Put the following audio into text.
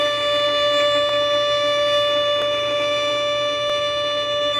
(no speech)